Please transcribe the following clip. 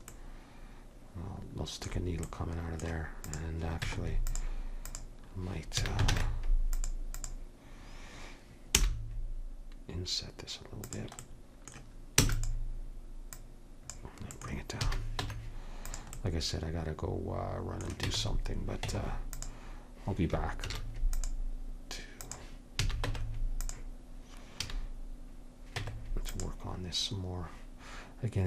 We'll stick a needle coming out of there, and actually might inset this a little bit and bring it down. Like I said, I gotta go run and do something, but I'll be back. To work on this some more. Again,